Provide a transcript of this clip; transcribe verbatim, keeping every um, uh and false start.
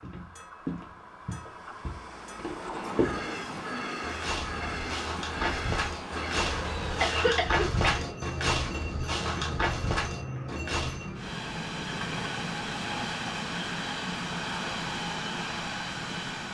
(no speech)